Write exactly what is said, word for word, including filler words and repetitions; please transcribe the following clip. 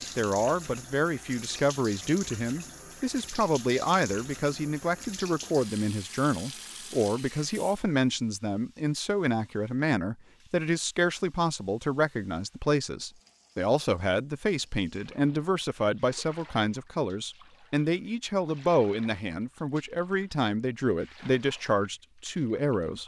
There are but very few discoveries due to him. This is probably either because he neglected to record them in his journal, or because he often mentions them in so inaccurate a manner that it is scarcely possible to recognize the places. They also had the face painted and diversified by several kinds of colors, and they each held a bow in the hand from which every time they drew it they discharged two arrows.